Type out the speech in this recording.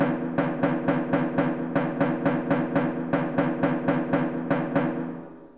(no speech)